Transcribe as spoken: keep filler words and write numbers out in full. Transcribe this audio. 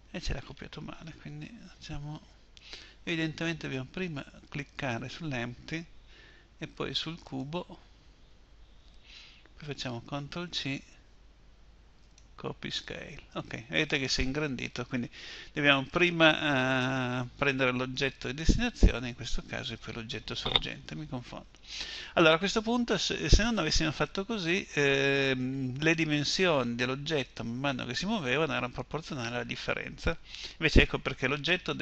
e ce l'ha copiato male, quindi facciamo, evidentemente dobbiamo prima cliccare sull'empty e poi sul cubo, poi facciamo control C, copy scale. Ok, vedete che si è ingrandito, quindi dobbiamo prima uh, prendere l'oggetto di destinazione, in questo caso e poi l'oggetto sorgente, mi confondo. Allora a questo punto, se, se non avessimo fatto così, eh, le dimensioni dell'oggetto man mano che si muovevano erano proporzionali alla differenza. Invece ecco perché l'oggetto